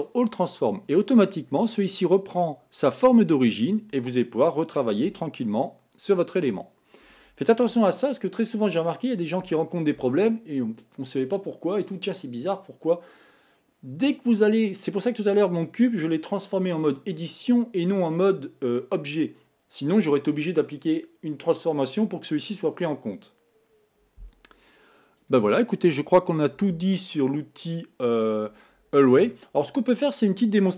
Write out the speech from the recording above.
All Transform et automatiquement celui-ci reprend sa forme d'origine et vous allez pouvoir retravailler tranquillement sur votre élément. Faites attention à ça parce que très souvent j'ai remarqué il y a des gens qui rencontrent des problèmes et on ne savait pas pourquoi et tout. Tiens, c'est bizarre, pourquoi? Dès que vous allez, c'est pour ça que tout à l'heure mon cube je l'ai transformé en mode édition et non en mode objet. Sinon j'aurais été obligé d'appliquer une transformation pour que celui-ci soit pris en compte. Ben voilà, écoutez, je crois qu'on a tout dit sur l'outil Hullway. Alors ce qu'on peut faire, c'est une petite démonstration.